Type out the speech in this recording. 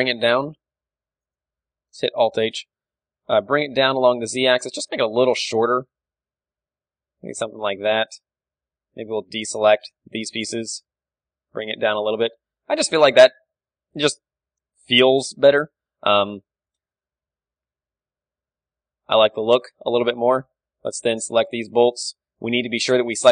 bring it down. Let's hit Alt-H. Bring it down along the Z-axis. Just make it a little shorter. Maybe something like that. Maybe we'll deselect these pieces. Bring it down a little bit. I just feel like that just feels better. I like the look a little bit more. Let's then select these bolts. We need to be sure that we select